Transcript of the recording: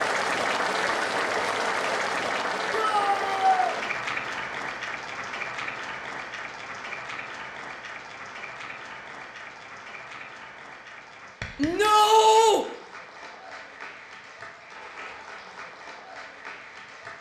No!